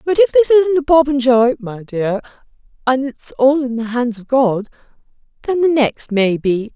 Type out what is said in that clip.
But if this isn't a pop and show, my dear, and it's all in the hands of God, then the next may be.